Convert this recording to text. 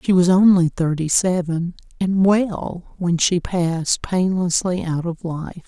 He was only 37 and well when she passed painlessly out of life.